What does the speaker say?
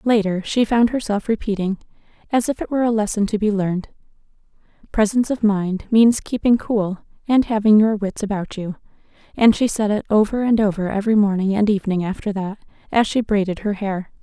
Later, she found herself repeating, as if it were a lesson to be learned. Presence of mind means keeping cool and having your wits about you, and she said it over and over every morning and evening after that, as she braided her hair.